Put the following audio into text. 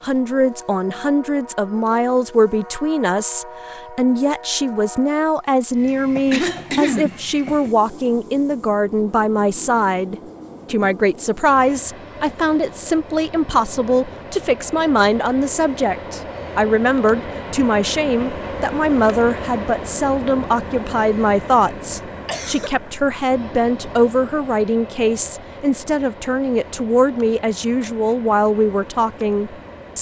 Hundreds on hundreds of miles were between us, and yet she was now as near me as if she were walking in the garden by my side. To my great surprise, I found it simply impossible to fix my mind on the subject. I remembered, to my shame, that my mother had but seldom occupied my thoughts. She kept her head bent over her writing case instead of turning it toward me as usual while we were talking.